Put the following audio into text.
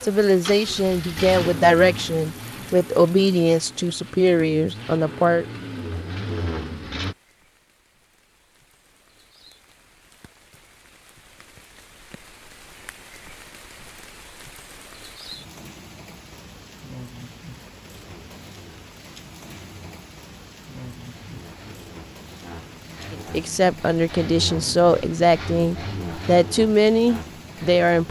Civilization began with direction, with obedience to superiors on the part except under conditions so exacting that too many they are